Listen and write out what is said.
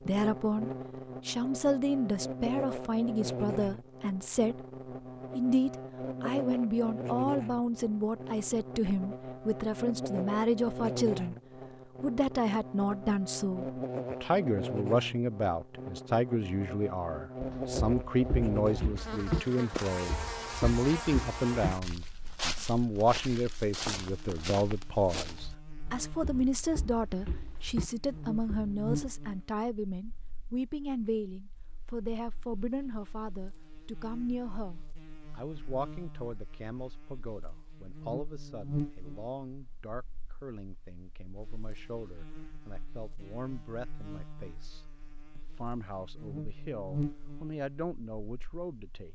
Thereupon, Shams al-Din despaired of finding his brother and said, "Indeed, I went beyond all bounds in what I said to him with reference to the marriage of our children. Would that I had not done so." Tigers were rushing about, as tigers usually are, some creeping noiselessly to and fro, some leaping up and down, and some washing their faces with their velvet paws. As for the minister's daughter, she sitteth among her nurses and tired women, weeping and wailing, for they have forbidden her father to come near her. I was walking toward the camel's pagoda, when all of a sudden a long, dark, curling thing came over my shoulder, and I felt warm breath in my face. Farmhouse over the hill, only I don't know which road to take.